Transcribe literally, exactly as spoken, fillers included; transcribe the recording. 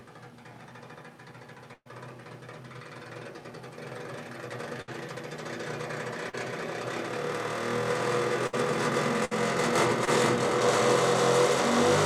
(no speech)